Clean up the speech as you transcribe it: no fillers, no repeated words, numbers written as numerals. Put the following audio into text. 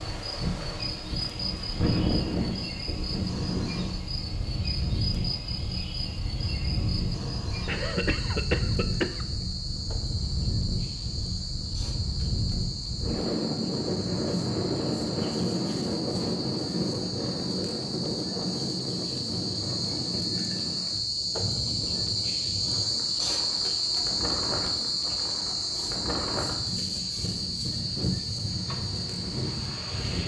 (no speech)